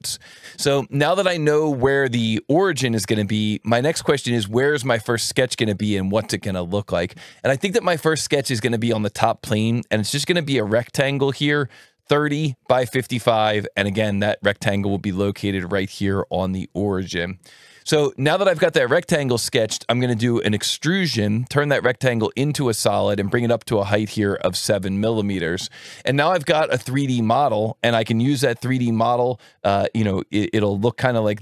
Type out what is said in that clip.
So now that I know where the origin is going to be, my next question is, where's my first sketch going to be and what's it going to look like? And I think that my first sketch is going to be on the top plane, and it's just going to be a rectangle here, 30 by 55. And again, that rectangle will be located right here on the origin. So now that I've got that rectangle sketched, I'm going to do an extrusion, turn that rectangle into a solid and bring it up to a height here of 7 millimeters. And now I've got a 3D model, and I can use that 3D model. You know, it'll look kind of like